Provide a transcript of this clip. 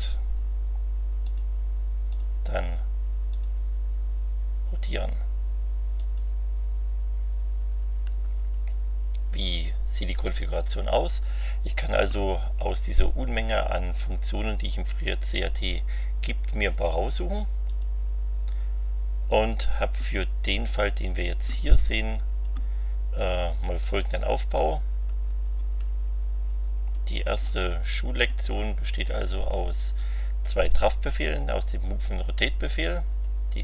Dann rotieren. Wie sieht die Konfiguration aus? Ich kann also aus dieser Unmenge an Funktionen, die ich im FreeRTCAT gibt, mir ein paar raussuchen und habe für den Fall, den wir jetzt hier sehen, mal folgenden Aufbau. Die erste Schullektion besteht also aus 2 Traf-Befehlen, aus dem Move- und Rotate-Befehl.